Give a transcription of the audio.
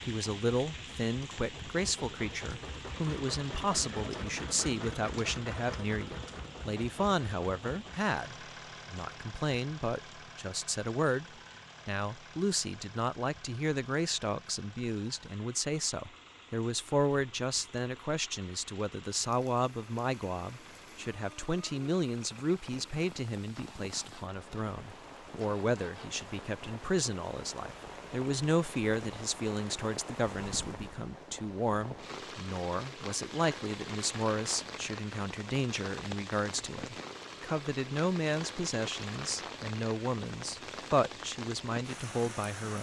He was a little, thin, quick, graceful creature, whom it was impossible that you should see without wishing to have near you. Lady Fawn, however, had not complained, but just said a word. Now, Lucy did not like to hear the Greystalks abused, and would say so. There was forward just then a question as to whether the Sawab of Mygwab should have 20 millions of rupees paid to him and be placed upon a throne, or whether he should be kept in prison all his life. There was no fear that his feelings towards the governess would become too warm, nor was it likely that Miss Morris should encounter danger in regards to him. Coveted no man's possessions, and no woman's, but she was minded to hold by her own.